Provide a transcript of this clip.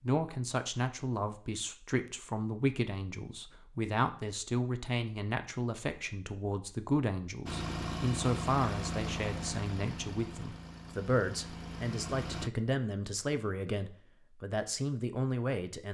Nor can such natural love be stripped from the wicked angels, without their still retaining a natural affection towards the good angels, insofar as they share the same nature with them. The birds, and disliked to condemn them to slavery again, but that seemed the only way to end